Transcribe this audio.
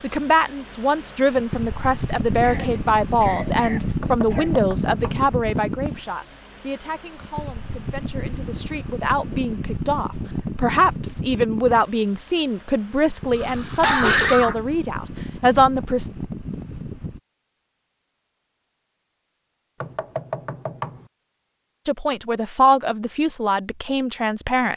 The combatants, once driven from the crest of the barricade by balls, and from the windows of the cabaret by grapeshot, the attacking columns could venture into the street without being picked off, perhaps even without being seen, could briskly and suddenly scale the redoubt, as on the a point where the fog of the fusillade became transparent.